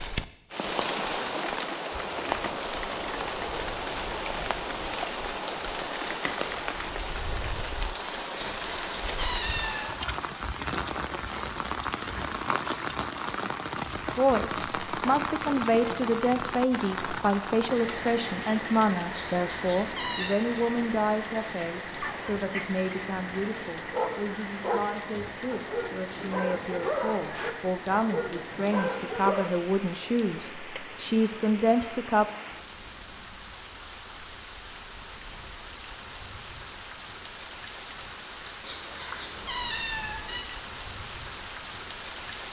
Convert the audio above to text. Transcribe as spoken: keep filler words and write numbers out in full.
Voice must be conveyed to the deaf baby by facial expression and manner. Therefore, if any woman dyes her face so that it may become beautiful, or uses light-weight food so that she may appear tall, or garments with strings to cover her wooden shoes, she is condemned to cup.